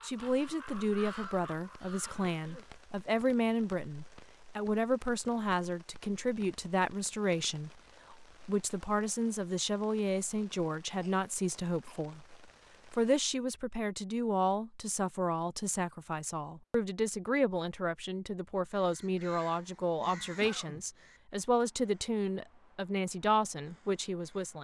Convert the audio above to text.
She believed it the duty of her brother, of his clan, of every man in Britain, at whatever personal hazard, to contribute to that restoration which the partisans of the Chevalier St. George had not ceased to hope for. For this she was prepared to do all, to suffer all, to sacrifice all. It proved a disagreeable interruption to the poor fellow's meteorological observations, as well as to the tune of Nancy Dawson, which he was whistling.